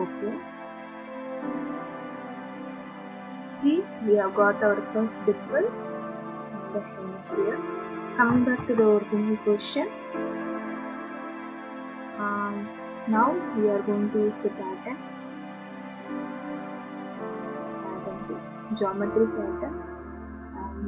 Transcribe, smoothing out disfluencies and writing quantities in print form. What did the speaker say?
Okay. See, we have got our first dimple in the hemisphere. Coming back to the original question. Now we are going to use the pattern geometry pattern.